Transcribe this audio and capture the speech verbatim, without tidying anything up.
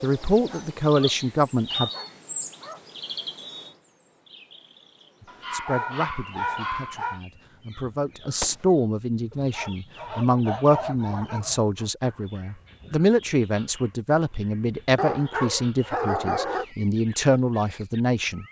The report that the coalition government had spread rapidly through Petrograd and provoked a storm of indignation among the working men and soldiers everywhere. The military events were developing amid ever-increasing difficulties in the internal life of the nation.